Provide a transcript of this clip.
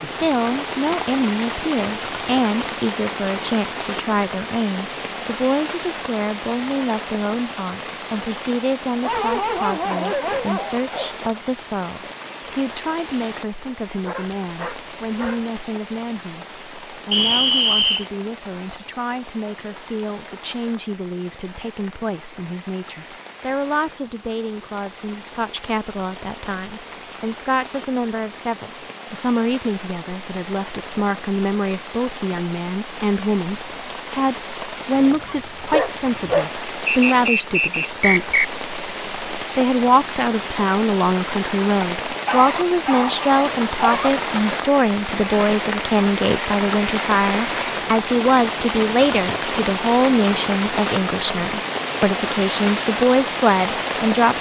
Still, no enemy appeared, and, eager for a chance to try their aim, the boys of the square boldly left their own haunts and proceeded down the cross causeway in search of the foe. He had tried to make her think of him as a man, when he knew nothing of manhood, and now he wanted to be with her and to try to make her feel the change he believed had taken place in his nature. There were lots of debating clubs in the Scotch capital at that time, and Scott was a member of several. The summer evening together that had left its mark on the memory of both the young man and woman had, when looked at quite sensibly, been rather stupidly spent. They had walked out of town along a country road. Walter was minstrel and prophet and historian to the boys of the Canongate by the winter fire, as he was to be later to the whole nation of Englishmen. Fortifications, the boys fled and dropped